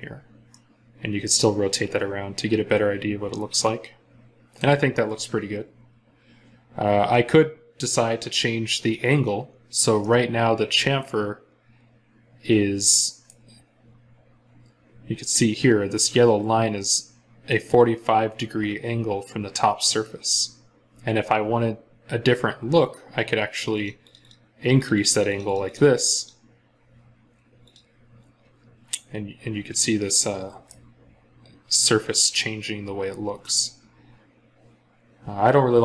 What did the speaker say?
here. And you could still rotate that around to get a better idea of what it looks like. And I think that looks pretty good. I could decide to change the angle. So right now the chamfer is, you can see here, this yellow line is a 45-degree angle from the top surface. And if I wanted a different look, I could actually increase that angle like this. And you could see this surface changing the way it looks. I don't really